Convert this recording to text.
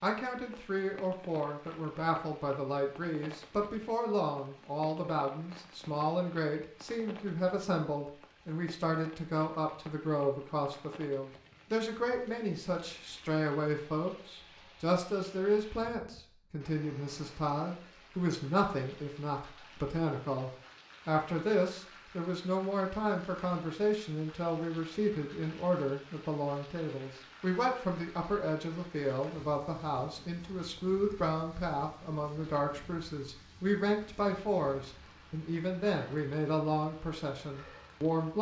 I counted 3 or 4 that were baffled by the light breeze, but before long all the Bowdens, small and great, seemed to have assembled, and we started to go up to the grove across the field. There's a great many such stray-away folks, just as there is plants, continued Mrs. Todd, who was nothing if not botanical. After this, there was no more time for conversation until we were seated in order at the long tables. We went from the upper edge of the field above the house into a smooth brown path among the dark spruces. We ranked by 4s, and even then we made a long procession. Warm